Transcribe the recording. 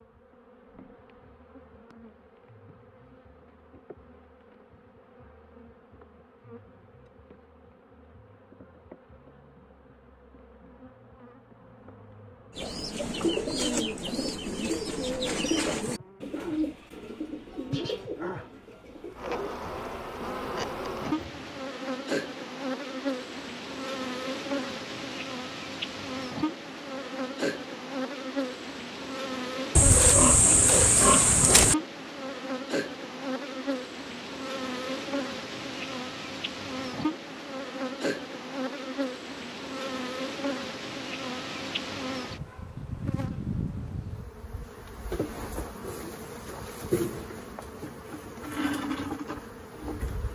(no speech)